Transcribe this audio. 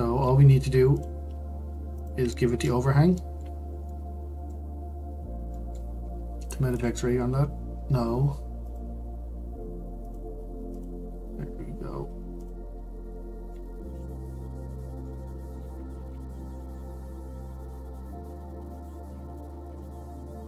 So all we need to do is give it the overhang. The amount of X-ray on that? No. There we go.